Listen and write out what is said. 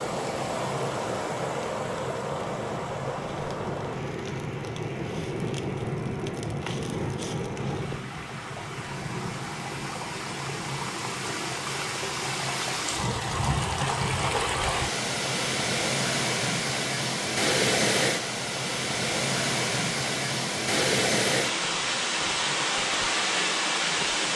(no speech)